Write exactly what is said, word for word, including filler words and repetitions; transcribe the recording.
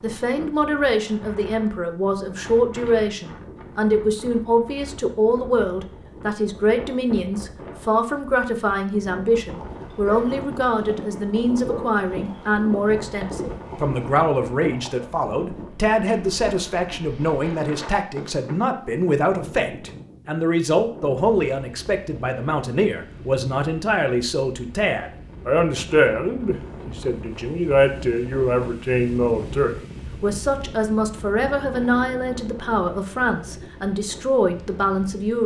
The feigned moderation of the emperor was of short duration, and it was soon obvious to all the world that his great dominions, far from gratifying his ambition, were only regarded as the means of acquiring and more extensive. From the growl of rage that followed, Tad had the satisfaction of knowing that his tactics had not been without effect, and the result, though wholly unexpected by the mountaineer, was not entirely so to Tad. "I understand," he said to Jimmy, "that uh, you have retained no attorney." Were such as must forever have annihilated the power of France and destroyed the balance of Europe.